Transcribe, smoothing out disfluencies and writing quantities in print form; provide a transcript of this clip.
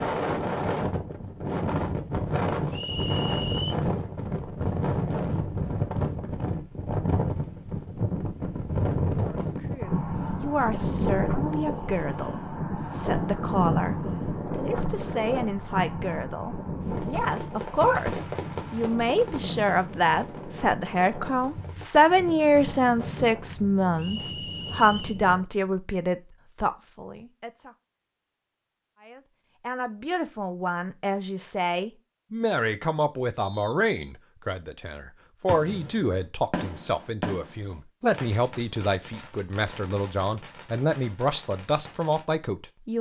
"You are certainly a girdle," said the caller. "That is to say, an inside girdle." "Yes, of course, you may be sure of that," said the Hare Crow. 7 years and 6 months, Humpty Dumpty repeated thoughtfully. "It's a child, and a beautiful one, as you say." "Marry, come up with a murrain!" cried the Tanner, for he too had talked himself into a fume. "Let me help thee to thy feet, good Master Little John, and let me brush the dust from off thy coat."